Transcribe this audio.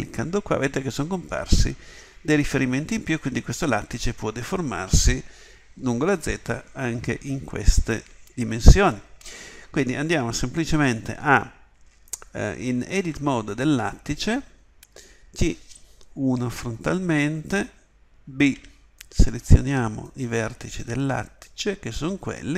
cliccando qua vedete che sono comparsi dei riferimenti in più, quindi questo lattice può deformarsi lungo la z anche in queste dimensioni. Quindi andiamo semplicemente in edit mode del lattice, T1 frontalmente, B selezioniamo i vertici del lattice che sono quelli,